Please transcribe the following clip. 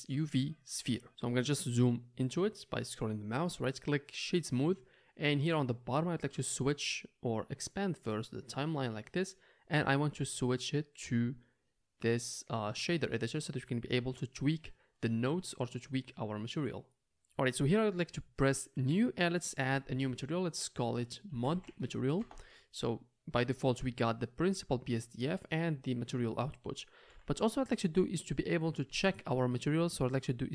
UV sphere. So I'm gonna just zoom into it by scrolling the mouse, right click, shade smooth, and here on the bottom I'd like to switch or expand first the timeline like this, and I want to switch it to this shader editor so that you can be able to tweak the nodes or to tweak our material. Alright, so here I'd like to press new and let's add a new material. Let's call it mud material. So by default we got the principal BSDF and the material output. But also I'd like to do is to be able to check our materials. So I'd like to do